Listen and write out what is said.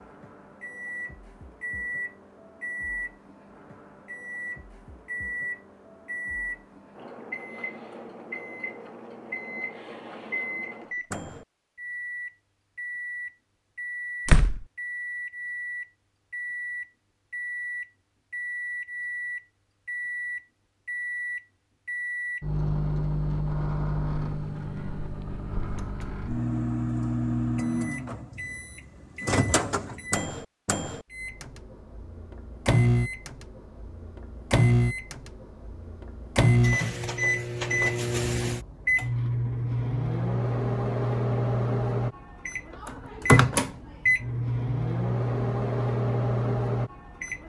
(no speech)